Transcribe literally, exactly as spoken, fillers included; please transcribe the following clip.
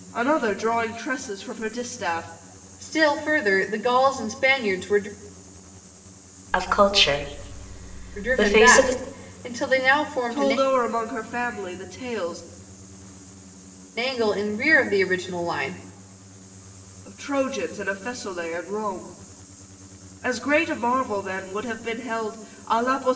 Another drawing tresses from her distaff. Still further, the Gauls and Spaniards were of culture. Were driven the face back of until they now formed told an over among her family the tales an angle in rear of the original line of Trojans and of Thessaly and Rome. As great a marvel then would have been held a la